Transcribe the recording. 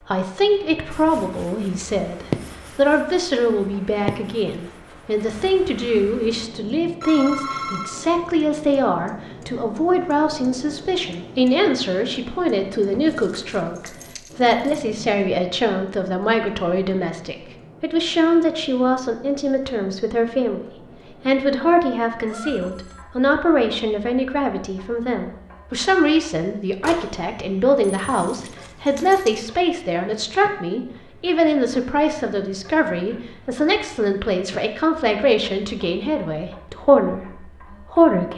"I think it probable," he said, "that our visitor will be back again, and the thing to do is to leave things exactly as they are to avoid rousing suspicion." In answer, she pointed to the new cook's trunk, that necessary adjunct of the migratory domestic. It was shown that she was on intimate terms with her family, and would hardly have concealed an operation of any gravity from them. For some reason, the architect in building the house had left a space there that struck me, even in the surprise of the discovery, as an excellent place for a conflagration to gain headway. The Horner